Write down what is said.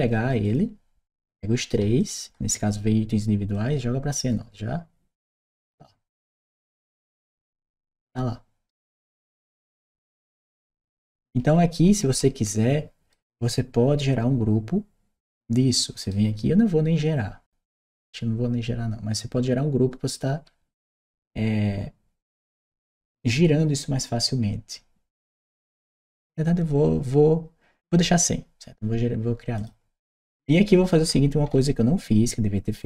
pegar ele, pega os 3, nesse caso veio itens individuais, joga para C9, já? Tá lá. Então aqui, se você quiser, você pode gerar um grupo disso. Você vem aqui, eu não vou nem gerar. Eu não vou nem gerar não, mas você pode gerar um grupo para você estar girando isso mais facilmente. Na verdade, eu vou deixar sem, certo? Não vou criar não. E aqui eu vou fazer o seguinte, uma coisa que eu não fiz, que eu devia ter feito.